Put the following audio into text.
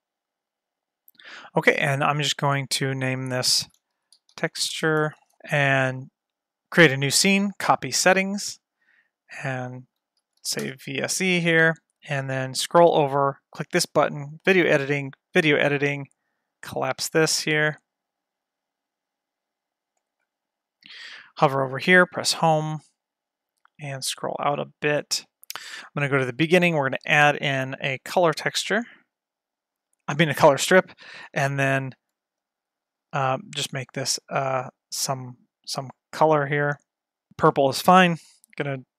Okay, and I'm just going to name this texture and create a new scene, copy settings, and say VSE here, and then scroll over, click this button, video editing, collapse this here. Hover over here, press home, and scroll out a bit. I'm going to go to the beginning. We're going to add in a color texture. a color strip, and then just make this some color here. Purple is fine. Going to